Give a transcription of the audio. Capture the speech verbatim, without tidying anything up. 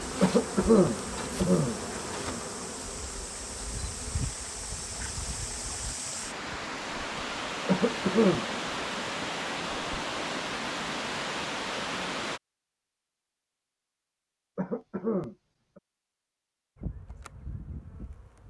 (no speech)